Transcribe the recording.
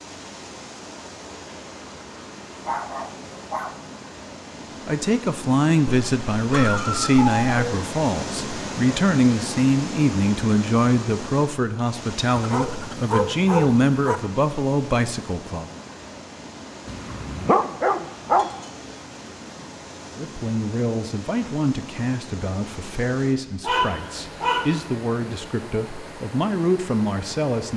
I take a flying visit by rail to see Niagara Falls, returning the same evening to enjoy the proffered hospitality of a genial member of the Buffalo Bicycle Club. Rippling rills invite one to cast about for fairies and sprites, is the word descriptive of my route from Marcellus